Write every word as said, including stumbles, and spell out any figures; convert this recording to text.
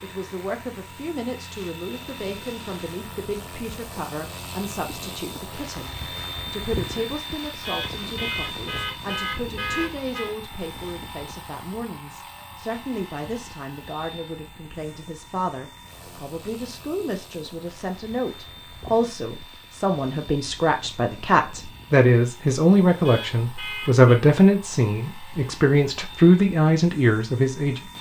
It was the work of a few minutes to remove the bacon from beneath the big pewter cover and substitute the kitten, to put a tablespoon of salt into the coffee, and to put a two-days-old paper in place of that morning's. Certainly by this time the gardener would have complained to his father. Probably the schoolmistress would have sent a note. Also, someone had been scratched by the cat. That is, his only recollection was of a definite scene experienced through the eyes and ears of his agent.